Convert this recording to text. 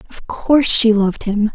Of course she loved him.